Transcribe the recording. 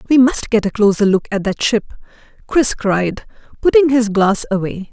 "We must get a closer look at that ship," Chris cried, putting his glass away.